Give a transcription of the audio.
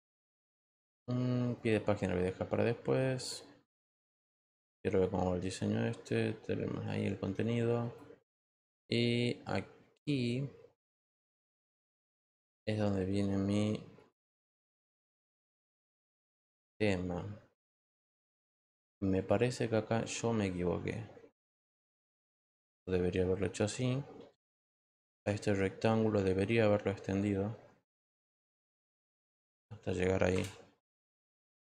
Pie de página lo voy a dejar para después. Quiero ver cómo va el diseño este. Tenemos ahí el contenido. Y aquí es donde viene mi tema. Me parece que acá yo me equivoqué. Debería haberlo hecho así. A este rectángulo debería haberlo extendido hasta llegar ahí.